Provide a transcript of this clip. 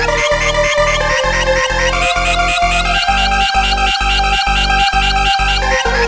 (no speech)